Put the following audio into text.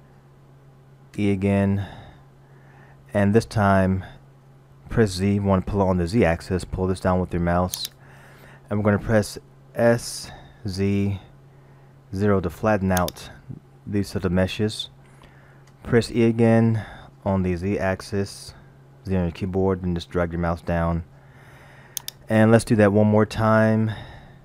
E again, and this time press Z. You want to pull it on the Z axis, pull this down with your mouse, and we're going to press S, Z, 0 to flatten out these are the meshes. Press E again on the Z axis, Z on your keyboard, and just drag your mouse down. And let's do that one more time.